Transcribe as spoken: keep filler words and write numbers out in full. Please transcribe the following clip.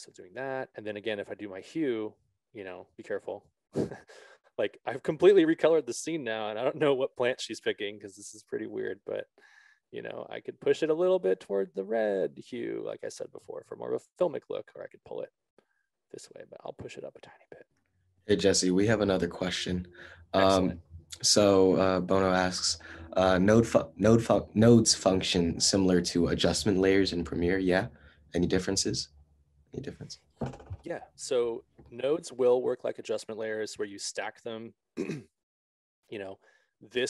So doing that. And then again, if I do my hue, you know, be careful. Like I've completely recolored the scene now, and I don't know what plant she's picking because this is pretty weird, but you know, I could push it a little bit toward the red hue, like I said before, for more of a filmic look, or I could pull it this way, but I'll push it up a tiny bit. Hey, Jesse, we have another question. Um, so uh, Bono asks, uh, node fu node fu nodes function similar to adjustment layers in Premiere, yeah? Any differences? Any difference? Yeah, so nodes will work like adjustment layers where you stack them. You know, this